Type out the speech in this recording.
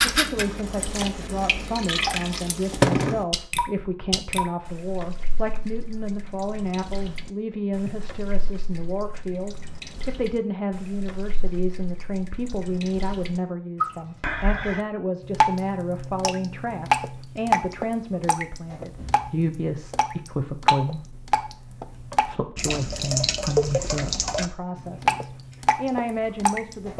particularly since I plan to drop some exams on Disc myself if we can't turn off the war, like Newton and the Falling Apple, Levy and the Hysteresis and the Warp Field. If they didn't have the universities and the trained people we need, I would never use them. After that, it was just a matter of following tracks and the transmitter you planted. Dubious, equivocal, fluctuating, uncertain processes. And I imagine most of the